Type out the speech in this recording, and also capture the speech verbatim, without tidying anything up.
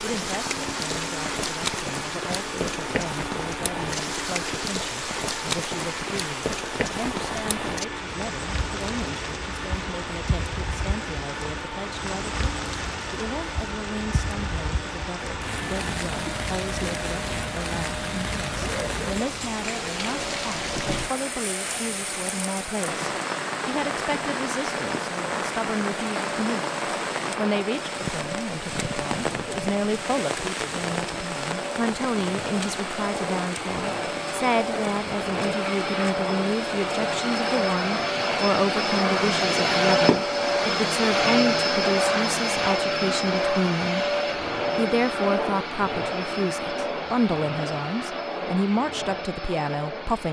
It invests in John's production, but also performs for regarding with close attention, as if she were pleased. I understand from Rachel's letter that the Romans is going to make an attempt to extend the idea of the pledge to other peoples. The event of Lorraine's stumbling to the double, dead zone always make it up or laugh in peace. In this matter, I must ask, I fully believe Jesus was in my place. He had expected resistance or a stubborn refusal to move. When they reached the corner and took the car, it was nearly full of people going up and down. Montoni, in his reply to Valancourt, said that as an interview could neither remove the objections of the one or overcome the wishes of the other, it would serve only to produce useless altercation between them. He therefore thought proper to refuse it. Bundle in his arms, and he marched up to the piano, puffing